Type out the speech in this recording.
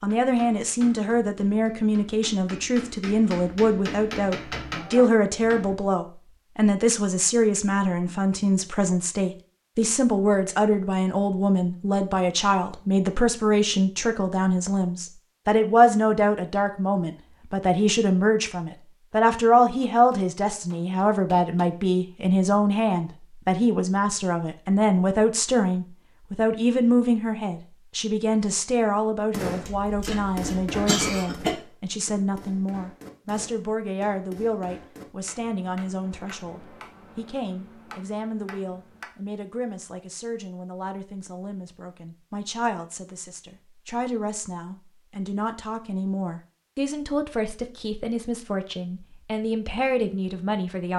On the other hand, it seemed to her that the mere communication of the truth to the invalid would, without doubt, deal her a terrible blow, and that this was a serious matter in Fantine's present state. These simple words, uttered by an old woman, led by a child, made the perspiration trickle down his limbs. That it was no doubt a dark moment, but that he should emerge from it. That after all he held his destiny, however bad it might be, in his own hand, that he was master of it. And then, without stirring, without even moving her head, she began to stare all about her with wide-open eyes and a joyous air, and she said nothing more. Master Bourgaillard, the wheelwright, was standing on his own threshold. He came, examined the wheel, and made a grimace like a surgeon when the latter thinks a limb is broken. "My child," said the sister, "try to rest now, and do not talk any more." Susan told first of Keith and his misfortune, and the imperative need of money for the